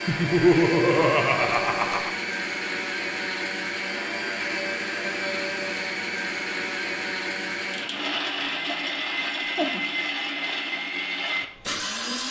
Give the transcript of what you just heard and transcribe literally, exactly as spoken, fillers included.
(no speech)